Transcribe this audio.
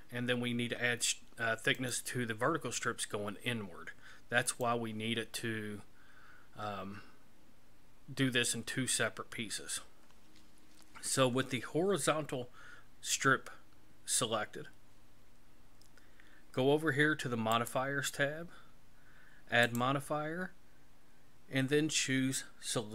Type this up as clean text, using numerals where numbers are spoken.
and then we need to add thickness to the vertical strips going inward. That's why we need it to do this in 2 separate pieces. So with the horizontal strip selected, go over here to the modifiers tab, add modifier, and then choose select